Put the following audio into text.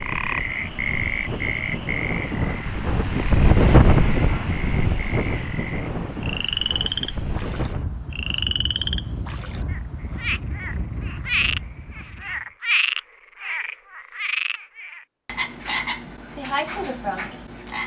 Say hi to the froggy.